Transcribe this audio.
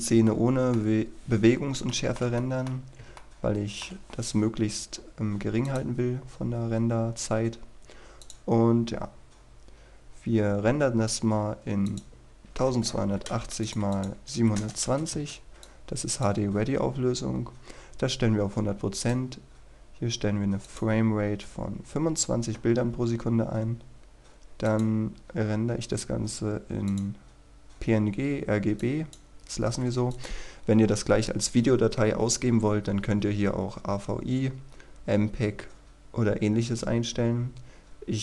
Szene ohne Bewegungsunschärfe rendern, weil ich das möglichst gering halten will von der Renderzeit. Und ja, wir rendern das mal in 1280 x 720. Das ist HD-Ready-Auflösung. Das stellen wir auf 100%. Hier stellen wir eine Framerate von 25 Bildern pro Sekunde ein. Dann rendere ich das Ganze in PNG, RGB. Das lassen wir so. Wenn ihr das gleich als Videodatei ausgeben wollt, dann könnt ihr hier auch AVI, MPEG oder ähnliches einstellen.